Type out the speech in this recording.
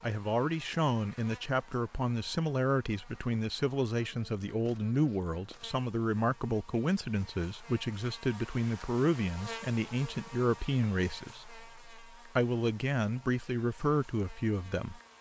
I have already shown in the chapter upon the similarities between the civilizations of the Old and New Worlds some of the remarkable coincidences which existed between the Peruvians and the ancient European races. I will again briefly refer to a few of them.